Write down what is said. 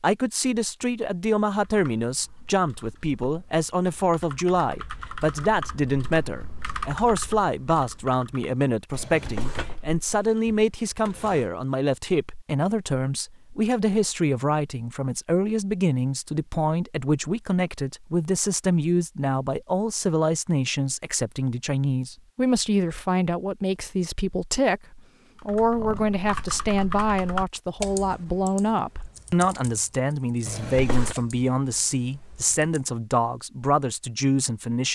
I could see the street at the Omaha terminus jammed with people as on the 4th of July, but that didn't matter. A horsefly buzzed round me a minute prospecting and suddenly made his campfire on my left hip. In other terms, we have the history of writing from its earliest beginnings to the point at which we connected with the system used now by all civilized nations excepting the Chinese. We must either find out what makes these people tick, or we're going to have to stand by and watch the whole lot blown up. Not understand me, these vagrants from beyond the sea, descendants of dogs, brothers to Jews and Phoenicians.